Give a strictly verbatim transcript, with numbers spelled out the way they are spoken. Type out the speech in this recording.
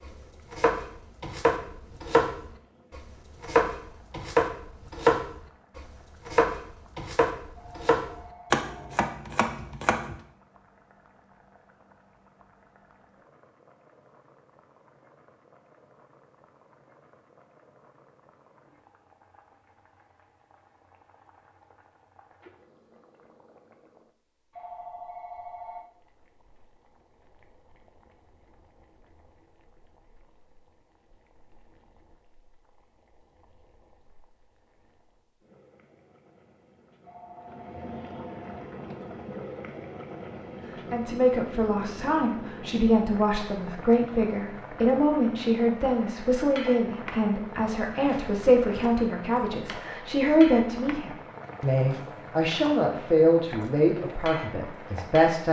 And to make up for lost time, she began to wash them with great vigor. In a moment she heard Dennis whistling gaily, and, as her aunt was safely counting her cabbages, she hurried out to meet him. "May, I shall not fail to make a part of it as best